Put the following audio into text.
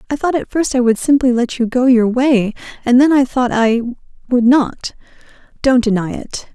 I thought at first I would simply let you go your way, and then I thought I would not. Don't deny it.